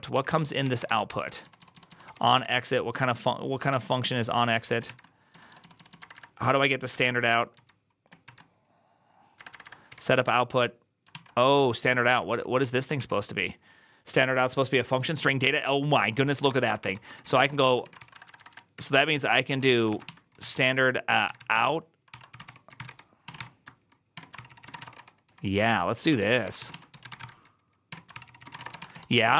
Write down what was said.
what comes in this output? On exit, what kind of function is on exit? How do I get the standard out? Setup output. Oh, standard out. What is this thing supposed to be? Standard out supposed to be a function string data. Oh my goodness, look at that thing. So I can go, so that means I can do standard out. Yeah, let's do this. Yeah,